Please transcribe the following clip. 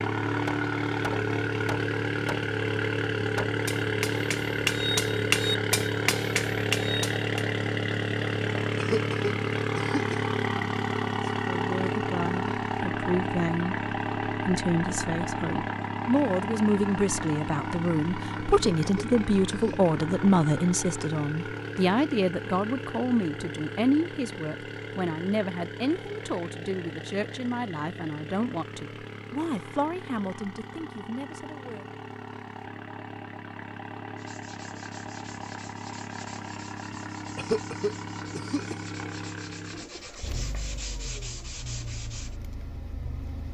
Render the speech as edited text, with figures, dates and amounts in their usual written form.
And turned his face home. Maud was moving briskly about the room, putting it into the beautiful order that Mother insisted on. The idea that God would call me to do any of his work when I never had anything at all to do with the church in my life, and I don't want to. Why, Florrie Hamilton, to think you've never said a word.